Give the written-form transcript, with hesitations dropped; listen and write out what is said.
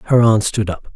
Her aunt stood up.